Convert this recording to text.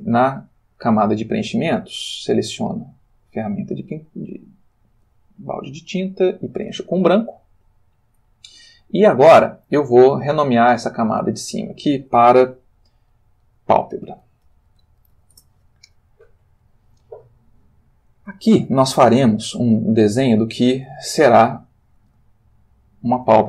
Na camada de preenchimentos, seleciono a ferramenta de balde de tinta e preencho com branco. E agora eu vou renomear essa camada de cima aqui para pálpebra. Aqui nós faremos um desenho do que será uma pálpebra